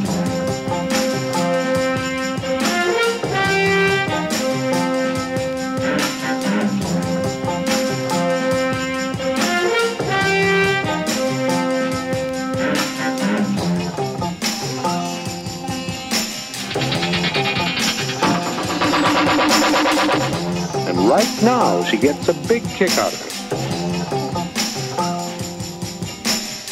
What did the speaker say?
And right now, she gets a big kick out of it.